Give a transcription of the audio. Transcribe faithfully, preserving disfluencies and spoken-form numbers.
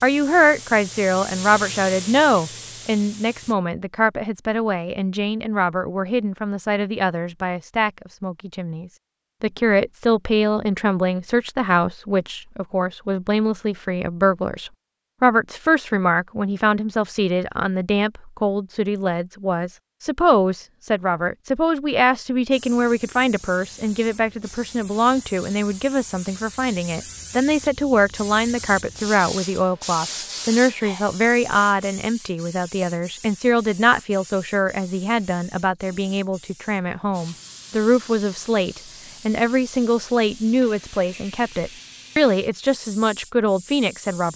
"Are you hurt?" cried Cyril, and Robert shouted, "No!" In the next moment the carpet had sped away, and Jane and Robert were hidden from the sight of the others by a stack of smoky chimneys. The curate, still pale and trembling, searched the house, which, of course, was blamelessly free of burglars. Robert's first remark, when he found himself seated on the damp, cold, sooty leads, was, "Suppose," said Robert, "suppose we asked to be taken where we could find a purse, and give it back to the person it belonged to, and they would give us something for finding it." Then they set to work to line the carpet throughout with the oilcloth. The nursery felt very odd and empty without the others, and Cyril did not feel so sure as he had done about their being able to tram it home. The roof was of slate, and every single slate knew its place and kept it. "Really, it's just as much good old Phoenix," said Robert.